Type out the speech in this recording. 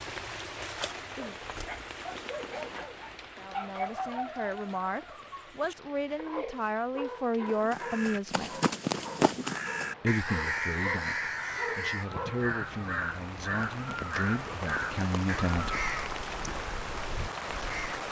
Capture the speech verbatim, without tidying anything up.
Without noticing her remark was written entirely for your amusement. Everything looked very dark, and she had a terrible feeling of anxiety and dread about the coming night.